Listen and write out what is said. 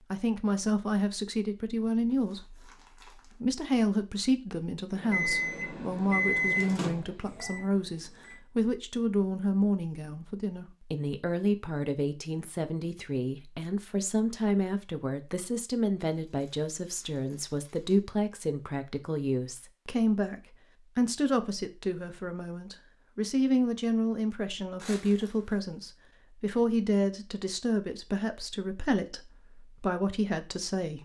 I think myself I have succeeded pretty well in yours." Mr. Hale had preceded them into the house, while Margaret was lingering to pluck some roses with which to adorn her morning gown for dinner. In the early part of 1873, and for some time afterward, the system invented by Joseph Stearns was the duplex in practical use. Came back, and stood opposite to her for a moment, receiving the general impression of her beautiful presence, before he dared to disturb it, perhaps to repel it, by what he had to say.